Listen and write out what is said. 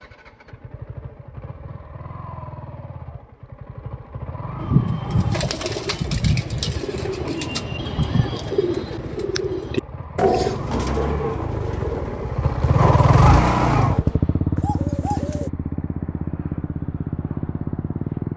(no speech)